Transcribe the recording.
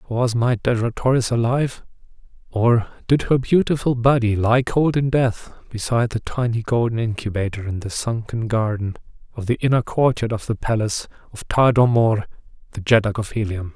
Was my Directress alive? Or did her beautiful body lie cold in death beside the tiny golden incubator in the sunken garden of the inner courtyard of the palace of Tardor Mor, the Jeddak of Helium?